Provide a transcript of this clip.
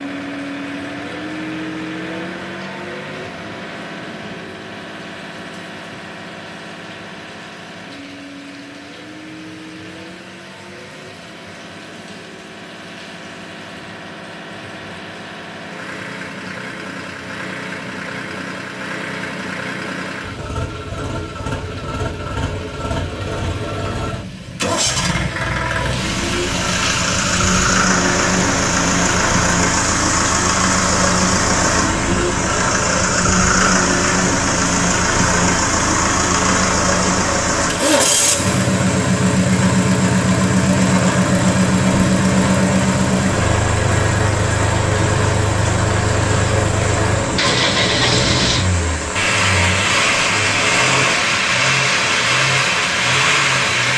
(no speech)